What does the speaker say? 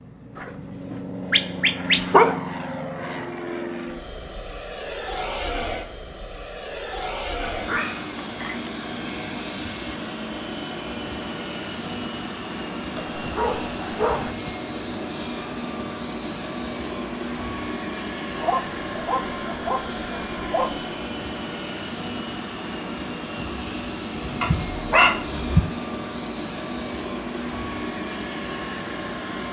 (no speech)